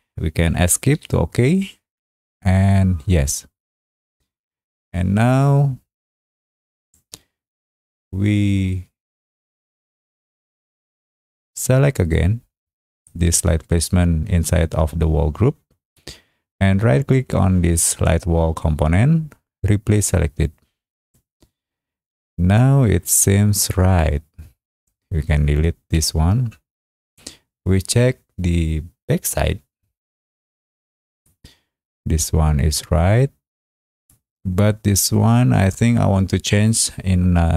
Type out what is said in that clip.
We can escape to OK, and yes. And now we select again this slide placement inside of the wall group, and right click on this slide wall component, replace selected. Now it seems right. We can delete this one. We check the back side. This one is right, but this one I think I want to change in